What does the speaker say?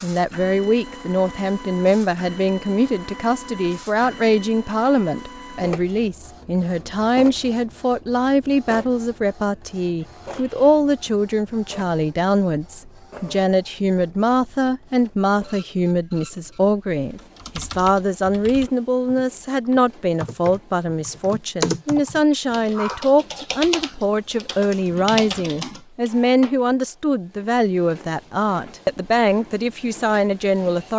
In that very week, the Northampton member had been committed to custody for outraging Parliament and release. In her time, she had fought lively battles of repartee with all the children from Charlie downwards. Janet humoured Martha, and Martha humoured Mrs. Orgreave. His father's unreasonableness had not been a fault but a misfortune. In the sunshine they talked under the porch of early rising, as men who understood the value of that art. At the bank, that if you sign a general authority